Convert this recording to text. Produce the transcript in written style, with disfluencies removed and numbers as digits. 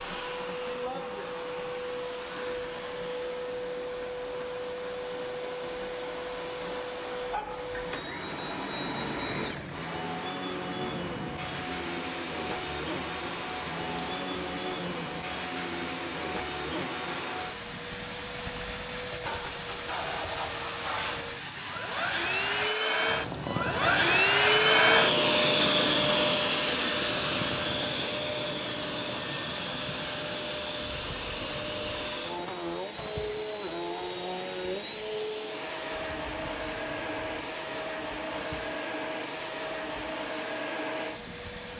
She loves it.